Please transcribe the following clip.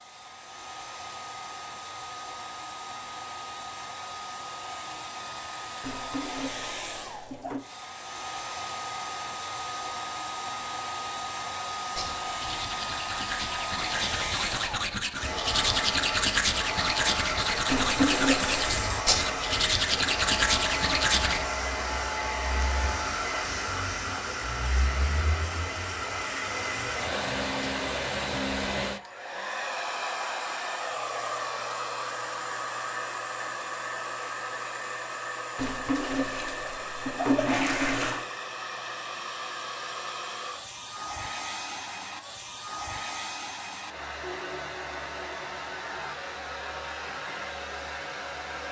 (no speech)